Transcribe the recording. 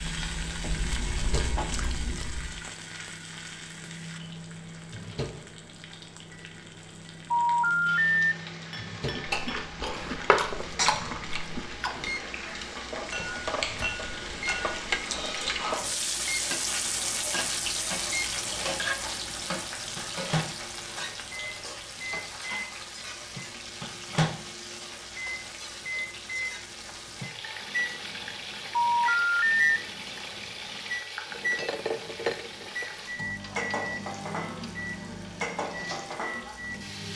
(no speech)